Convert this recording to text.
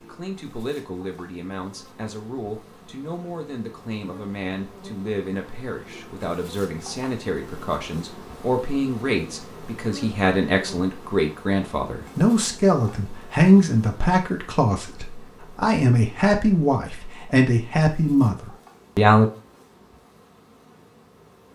Claim to political liberty amounts, as a rule, to no more than the claim of a man to live in a parish without observing sanitary precautions or paying rates because he had an excellent great-grandfather. No skeleton hangs in the Packard closet. I am a happy wife and a happy mother.